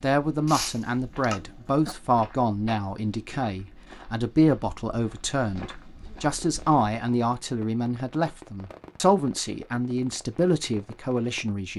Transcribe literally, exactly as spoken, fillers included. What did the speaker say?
There were the mutton and the bread, both far gone now in decay, and a beer bottle overturned, just as I and the artillerymen had left them. Solvency and the instability of the coalition regime